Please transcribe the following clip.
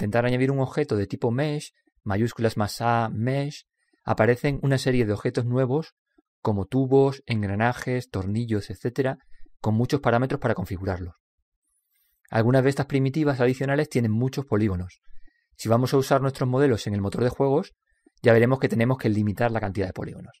intentar añadir un objeto de tipo mesh, mayúsculas más A, mesh, aparecen una serie de objetos nuevos como tubos, engranajes, tornillos, etc., con muchos parámetros para configurarlos. Algunas de estas primitivas adicionales tienen muchos polígonos. Si vamos a usar nuestros modelos en el motor de juegos, ya veremos que tenemos que limitar la cantidad de polígonos.